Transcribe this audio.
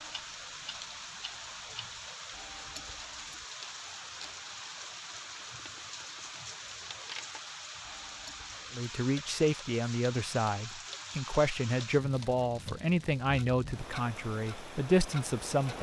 To reach safety on the other side. In question had driven the ball, for anything I know to the contrary, a distance of some